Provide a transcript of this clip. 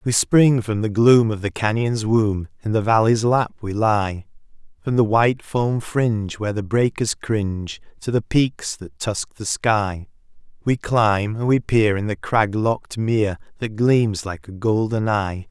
We spring from the gloom of the canyon's womb, in the valley's lap we lie, from the white foam fringe where the breakers cringe, to the peaks that tusk the sky. We climb and we peer in the crag-locked mere that gleams like a golden eye,